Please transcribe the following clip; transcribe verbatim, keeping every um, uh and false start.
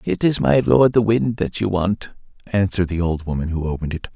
"It is my lord the wind that you want," answered the old woman who opened it.